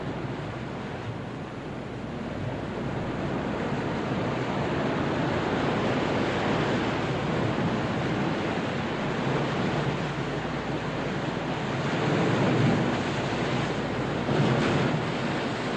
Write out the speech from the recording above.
(no speech)